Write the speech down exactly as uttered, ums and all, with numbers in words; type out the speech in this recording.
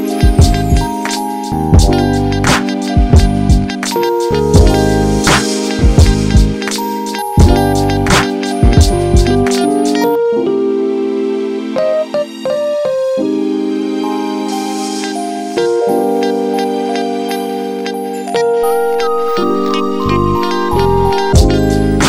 (no speech)